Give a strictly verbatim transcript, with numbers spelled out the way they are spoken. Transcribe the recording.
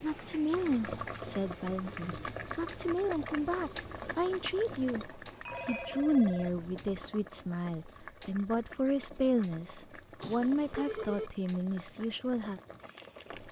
Maximilian, said Valentine. Maximilian, come back. I entreat you. He drew near with a sweet smile, and but for his paleness, one might have thought him in his usual hat.